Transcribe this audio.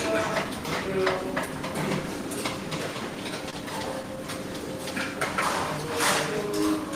(no speech)